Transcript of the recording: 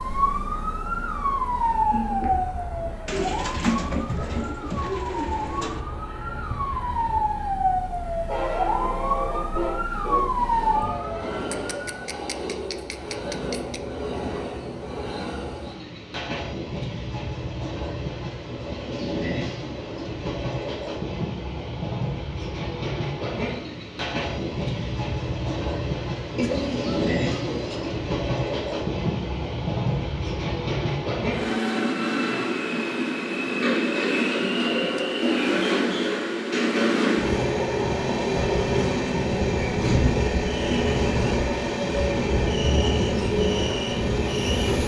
(no speech)